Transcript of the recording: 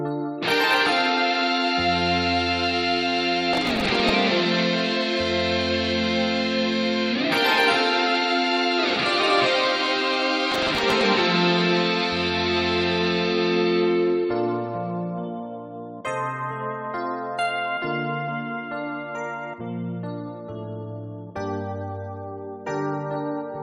(no speech)